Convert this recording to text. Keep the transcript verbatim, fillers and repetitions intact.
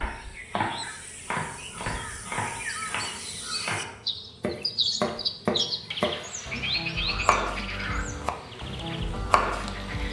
(no speech)